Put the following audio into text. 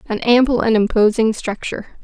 an ample and imposing structure.